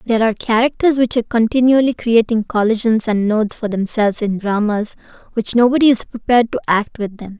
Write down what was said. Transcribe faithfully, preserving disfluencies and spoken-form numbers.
There are characters which are continually creating collisions and nodes for themselves in dramas which nobody is prepared to act with them.